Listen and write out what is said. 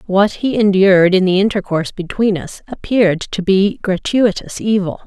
What he endured in the intercourse between us appeared to be gratuitous evil.